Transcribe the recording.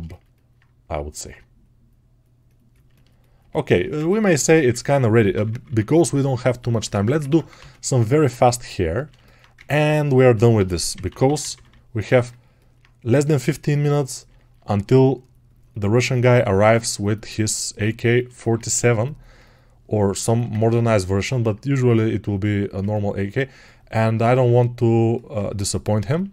I would say. Okay, we may say it's kind of ready, because we don't have too much time. Let's do some very fast here, and we are done with this, because we have less than 15 minutes until the Russian guy arrives with his AK-47, or some modernized version, but usually it will be a normal AK, and I don't want to disappoint him.